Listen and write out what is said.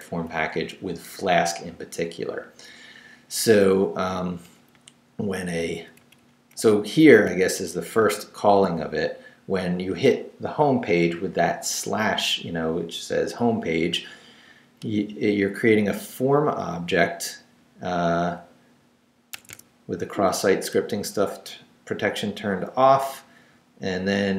form package with Flask in particular. So so here, I guess, is the first calling of it. When you hit the home page with that slash, which says home page, you're creating a form object with the cross-site scripting stuff protection turned off, and then